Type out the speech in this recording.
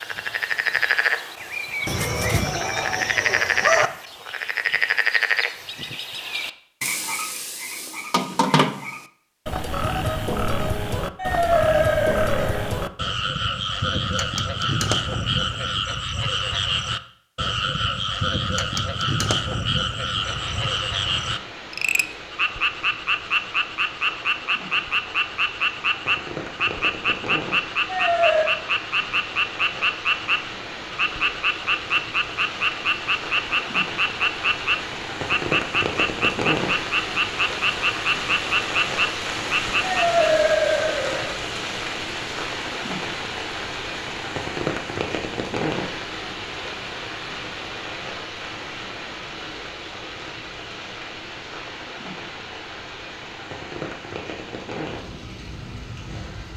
(no speech)